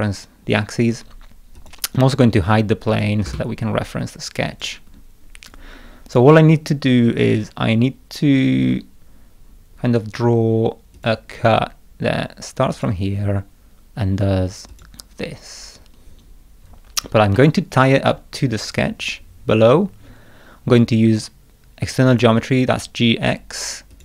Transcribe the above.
reference the axes. I'm also going to hide the plane so that we can reference the sketch. So all I need to do is I need to kind of draw a cut that starts from here and does this. But I'm going to tie it up to the sketch below. I'm going to use external geometry, that's GX,